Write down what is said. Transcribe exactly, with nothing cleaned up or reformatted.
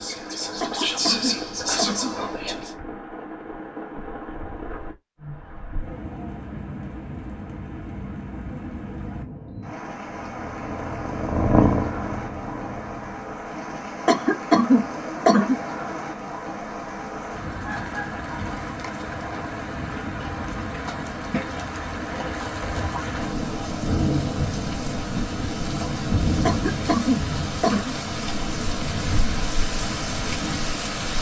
(no speech)